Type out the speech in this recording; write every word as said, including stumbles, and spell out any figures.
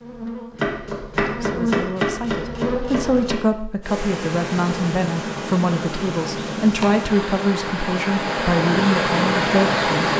So was a little excited, and so he took up a copy of the Red Mountain Banner from one of the tables and tried to recover his composure by reading the column of directions